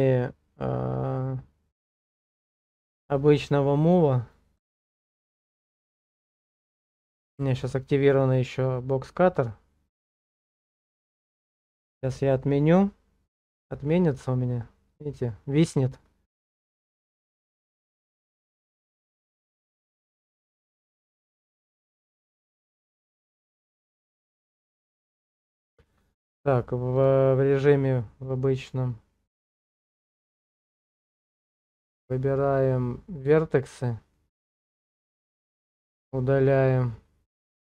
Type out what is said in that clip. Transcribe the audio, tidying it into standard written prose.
обычного мува. У меня сейчас активирован еще бокс-каттер. Сейчас я отменю. Отменится у меня. Видите, виснет. Так, в режиме в обычном выбираем вертексы, удаляем